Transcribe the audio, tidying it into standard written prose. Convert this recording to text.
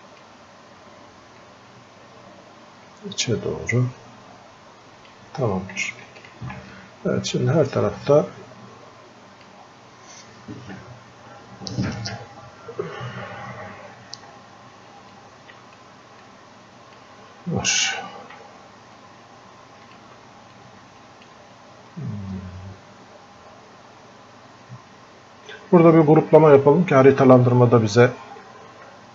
İçe doğru. Tamamdır. Evet, şimdi her tarafta var. Burada bir gruplama yapalım ki haritalandırmada bize